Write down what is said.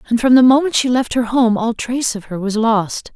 and from the moment she left her home, all trace of her was lost.